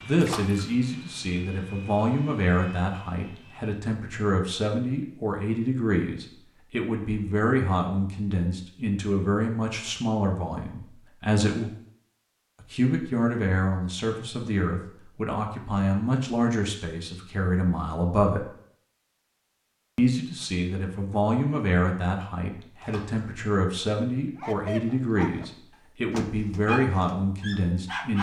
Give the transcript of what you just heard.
This, it is easy to see that if a volume of air at that height had a temperature of 70 or 80 degrees, it would be very hot when condensed into a very much smaller volume, as a cubic yard of air on the surface of the Earth would occupy a much larger space if carried a mile above it. Easy to see that if a volume of air at that height had a temperature of 70 or 80 degrees, it would be very hot when condensed into